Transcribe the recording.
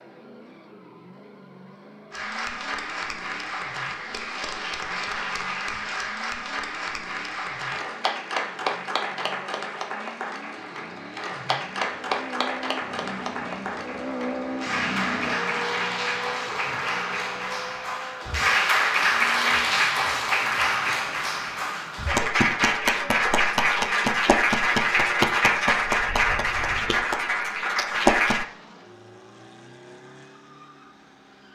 (no speech)